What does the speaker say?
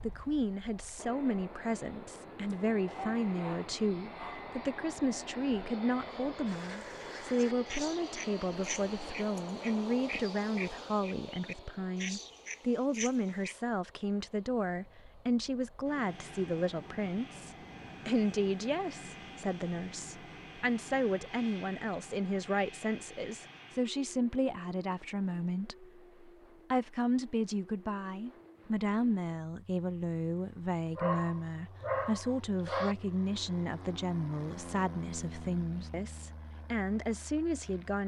The Queen had so many presents, and very fine they were too, that the Christmas tree could not hold them all, so they were put on a table before the throne and wreathed around with holly and with pine. The old woman herself came to the door, and she was glad to see the little prince. "Indeed, yes," said the nurse, "and so would anyone else in his right senses." So she simply added after a moment, "I've come to bid you goodbye." Madame Mel gave a low, vague murmur, a sort of recognition of the general sadness of things. And as soon as he had gone